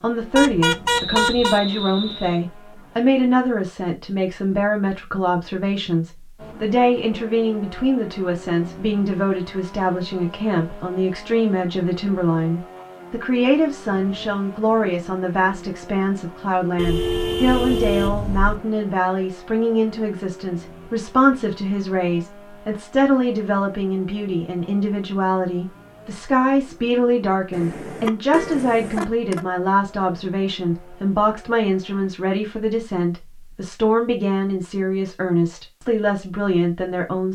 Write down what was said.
On the 30th, accompanied by Jerome Fay, I made another ascent to make some barometrical observations, the day intervening between the two ascents being devoted to establishing a camp on the extreme edge of the timberline. The creative sun shone glorious on the vast expanse of cloudland, hill and dale, mountain and valley springing into existence, responsive to his rays, and steadily developing in beauty and individuality. The sky speedily darkened, and just as I had completed my last observation and boxed my instruments ready for the descent, the storm began in serious earnest, less brilliant than their own